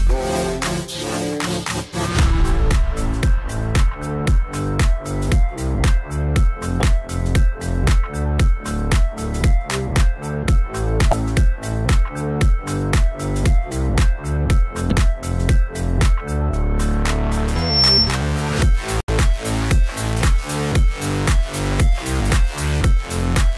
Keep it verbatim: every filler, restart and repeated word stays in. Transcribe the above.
(no speech)